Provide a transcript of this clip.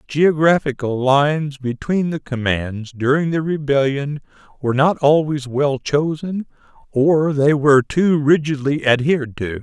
Geographical lines between the commands during the rebellion were not always well chosen, or they were too rigidly adhered to.